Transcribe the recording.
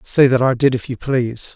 Say that I did if you please.